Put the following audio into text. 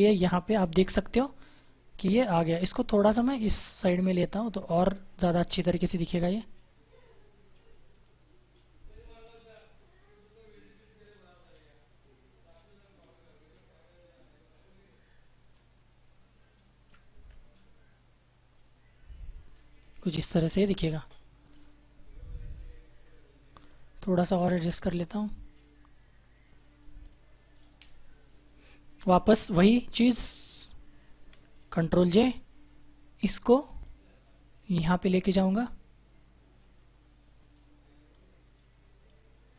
ये यहाँ पे आप देख सकते हो कि ये आ गया। इसको थोड़ा सा मैं इस साइड में लेता हूँ तो और ज़्यादा अच्छी तरीके से दिखेगा ये। कुछ इस तरह से दिखेगा। थोड़ा सा और एडजस्ट कर लेता हूँ। वापस वही चीज़ कंट्रोल जे, इसको यहाँ पे लेके जाऊंगा।